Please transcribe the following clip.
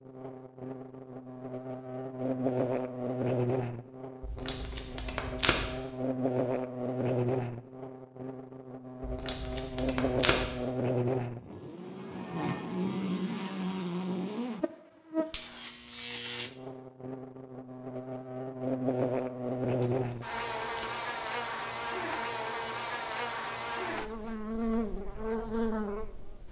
(no speech)